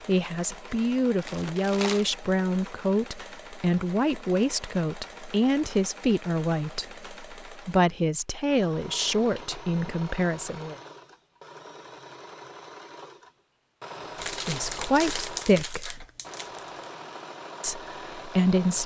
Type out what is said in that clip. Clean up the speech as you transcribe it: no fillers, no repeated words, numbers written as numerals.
He has a beautiful yellowish brown coat and white waistcoat, and his feet are white. But his tail is short in comparison is quite thick, and